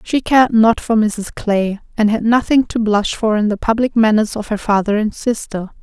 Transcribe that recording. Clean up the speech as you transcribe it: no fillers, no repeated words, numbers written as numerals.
She cared not for Mrs. Clay, and had nothing to blush for in the public manners of her father and sister.